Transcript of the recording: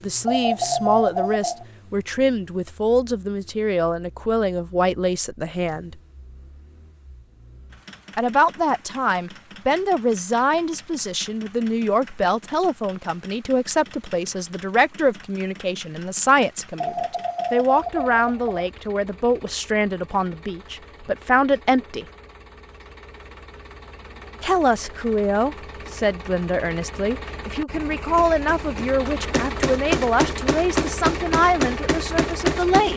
The sleeves, small at the wrist, were trimmed with folds of the material and a quilling of white lace at the hand. At about that time, Benda resigned his position with the New York Bell Telephone Company to accept a place as the director of communication in the science community. They walked around the lake to where the boat was stranded upon the beach, but found it empty. "Tell us, Coo ee oh," said Glinda earnestly, "if you can recall enough of your witchcraft to enable us to raise the sunken island to the surface of the lake."